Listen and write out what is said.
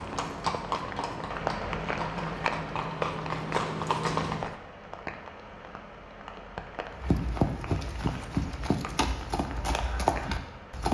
(no speech)